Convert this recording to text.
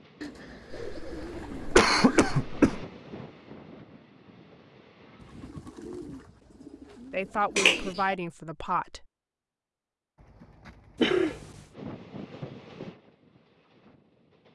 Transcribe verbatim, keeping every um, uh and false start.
They thought we were providing for the pot.